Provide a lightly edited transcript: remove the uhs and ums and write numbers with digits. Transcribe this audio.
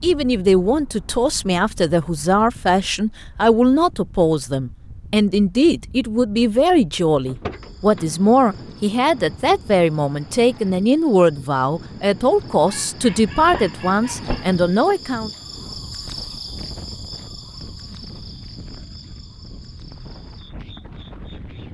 Even if they want to toss me after the hussar fashion, I will not oppose them. And indeed, it would be very jolly. What is more, he had at that very moment taken an inward vow at all costs to depart at once and on no account.